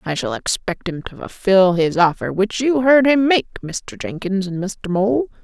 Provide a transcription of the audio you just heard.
I shall expect him to fulfill his offer, which you heard him make, Mr. Jenkins and Mr. Mole.